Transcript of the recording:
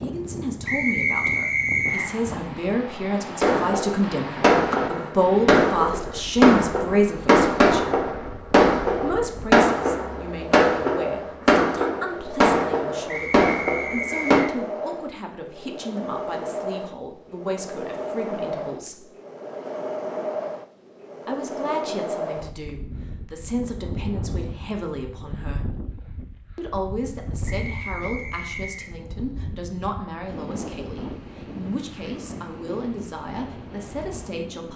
Higginson has told me about her. He says her bare appearance would suffice to condemn her. A bold, fast, shameless, brazen-faced creature. Most braces, you may now be aware, tuck unpleasantly on the shoulder blade, and so lead to an awkward habit of hitching them up by the sleeve hole of the waistcoat at frequent intervals. I was glad she had something to do. The sense of dependence weighed heavily upon her. Is it always that the said Harold Ashurst Tillington does not marry Lois Cayley, in which case I will and desire that the said estate shall